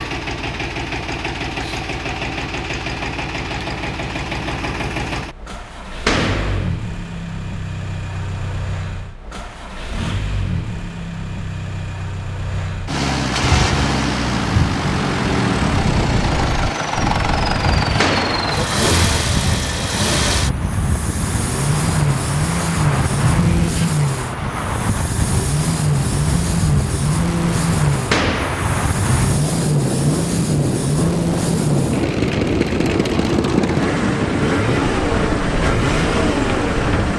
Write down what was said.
(no speech)